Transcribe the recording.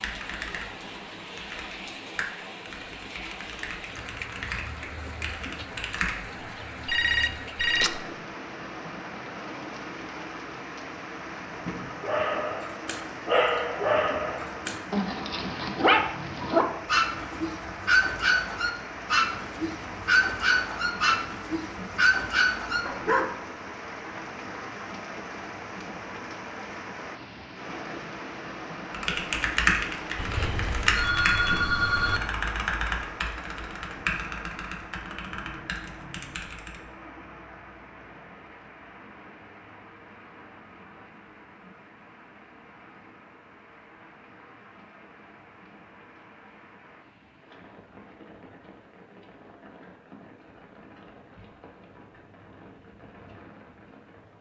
(no speech)